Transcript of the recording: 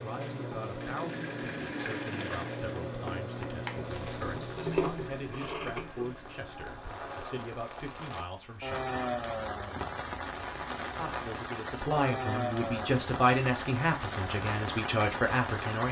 rising about 1,000 feet, circling about several times to test the wind currents, the captain headed his craft towards Chester, a city about 50 miles from Charlotte. Possible to get a supply from, you would be justified in asking half as much again as we charge for African or